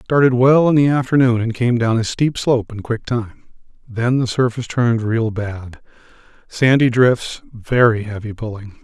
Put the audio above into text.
Started well in the afternoon and came down a steep slope in quick time. Then the surface turned real bad. Sandy drifts, very heavy pulling.